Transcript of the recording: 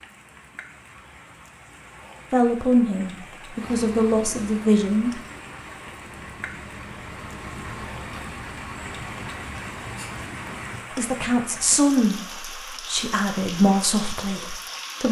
fell upon him because of the loss of the vision. Is the Count's son, she added more softly.